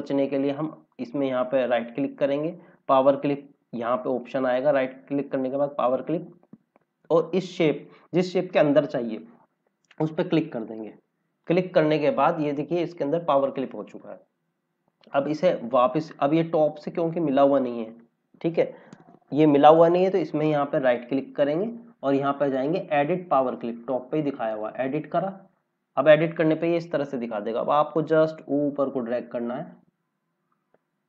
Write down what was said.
बचने के लिए हम इसमें यहाँ पे राइट क्लिक करेंगे, पावर क्लिप यहाँ पे ऑप्शन आएगा, राइट क्लिक करने के बाद पावर क्लिप, और इस शेप जिस शेप के अंदर चाहिए उस पर क्लिक कर देंगे। क्लिक करने के बाद ये देखिए इसके अंदर पावर क्लिप हो चुका है। अब इसे वापस, अब ये टॉप से क्योंकि मिला हुआ नहीं है, ठीक है, ये मिला हुआ नहीं है, तो इसमें यहाँ पे राइट क्लिक करेंगे और यहाँ पे जाएंगे एडिट पावर क्लिप, टॉप पे ही दिखाया हुआ, एडिट करा। अब एडिट करने पे ये इस तरह से दिखा देगा। अब आपको जस्ट ऊपर को ड्रैग करना है,